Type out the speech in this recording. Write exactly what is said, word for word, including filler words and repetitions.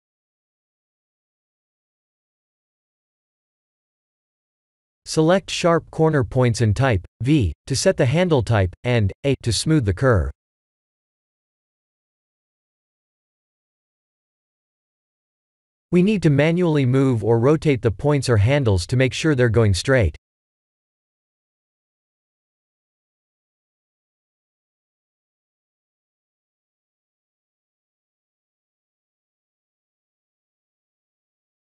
Select sharp corner points and type V to set the handle type, and A to smooth the curve. We need to manually move or rotate the points or handles to make sure they're going straight.